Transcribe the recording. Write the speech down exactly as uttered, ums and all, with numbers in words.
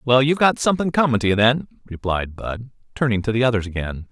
"Well, you've got something coming to you then," replied Bud, turning to the others again.